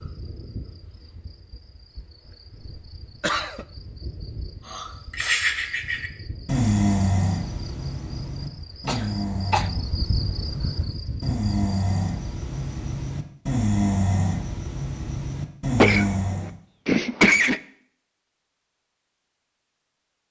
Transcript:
(no speech)